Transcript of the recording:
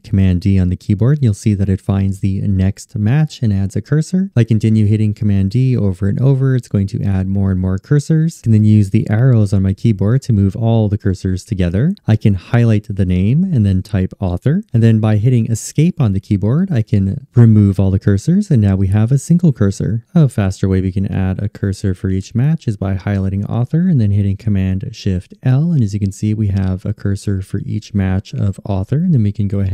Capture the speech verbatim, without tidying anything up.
Command D on the keyboard, you'll see that it finds the next match and adds a cursor. If I continue hitting Command D over and over, it's going to add more and more cursors. I can then use the arrows on my keyboard to move all the cursors together. I can highlight the name and then type author. And then by hitting escape on the keyboard, I can remove all the cursors. And now we have a single cursor. A faster way we can add a cursor for each match is by highlighting author and then hitting Command Shift L. And as you can see, we have a cursor for each match of author. And then we can go ahead